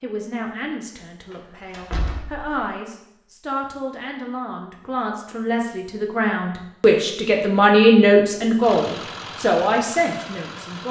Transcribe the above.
It was now Annie's turn to look pale. Her eyes, startled and alarmed, glanced from Leslie to the ground. "Wished to get the money in notes and gold, so I sent notes and gold.